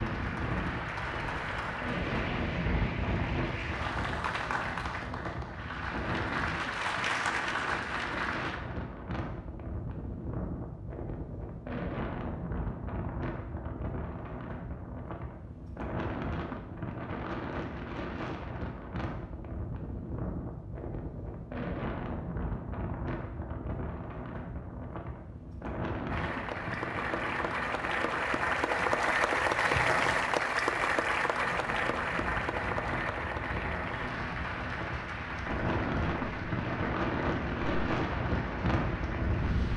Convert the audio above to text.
(no speech)